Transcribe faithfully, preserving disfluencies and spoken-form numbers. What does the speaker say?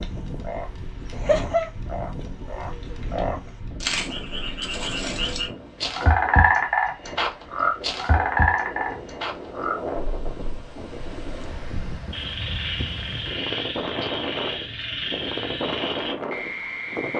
(no speech)